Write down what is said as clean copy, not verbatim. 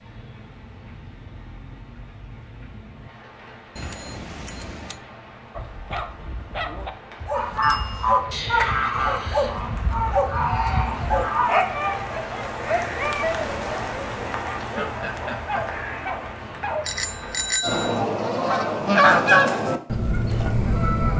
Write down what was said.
(no speech)